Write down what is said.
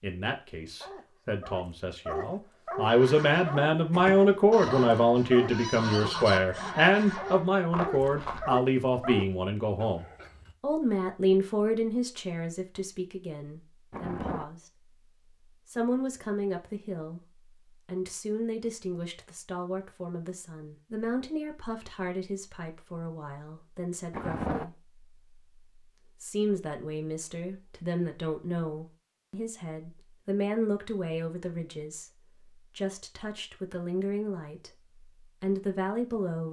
In that case, said Tom Cecial, I was a madman of my own accord when I volunteered to become your squire, and of my own accord I'll leave off being one and go home. Old Matt leaned forward in his chair as if to speak again, then paused. Someone was coming up the hill, and soon they distinguished the stalwart form of the son. The mountaineer puffed hard at his pipe for a while, then said gruffly, Seems that way, mister, to them that don't know. In his head, the man looked away over the ridges, just touched with the lingering light, and the valley below